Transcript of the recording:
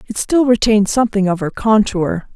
It still retained something of her contour,